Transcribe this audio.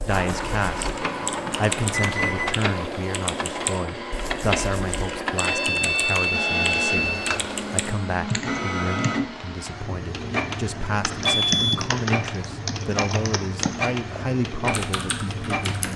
die is cast. I have consented to return if we are not destroyed. Thus are my hopes blasted by cowardice and indecision. I come back, ignorant and disappointed, just passed with such uncommon interest that although it is highly probable that these papers